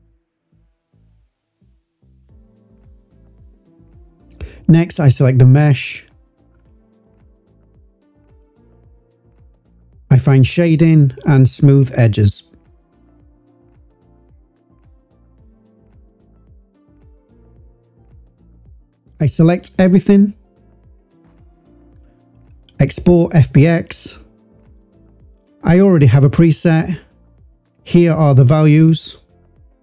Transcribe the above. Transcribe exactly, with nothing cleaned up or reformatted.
Next, I select the mesh. I find shading and smooth edges. I select everything, export F B X. I already have a preset. Here are the values.